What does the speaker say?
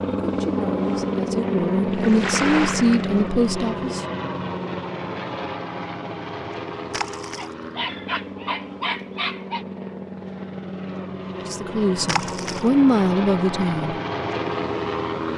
Gucci rose, as it were, from its summer seat on the post office. It's the Calusa, 1 mile above the town.